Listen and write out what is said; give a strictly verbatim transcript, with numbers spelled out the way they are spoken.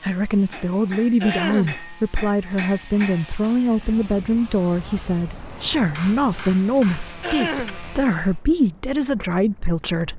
"I reckon it's the old lady be down," replied her husband, and throwing open the bedroom door, he said, "Sure enough and no mistake, there her be, dead as a dried pilchard.